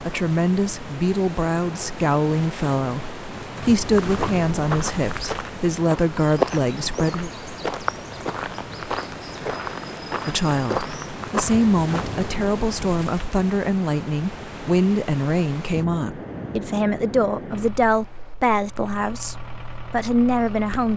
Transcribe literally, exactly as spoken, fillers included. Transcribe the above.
a tremendous, beetle-browed, scowling fellow. He stood with hands on his hips, his leather-garbed legs spread. A child. The same moment, a terrible storm of thunder and lightning, wind and rain came on. For him at the door of the dull, bare little house, but had never been a home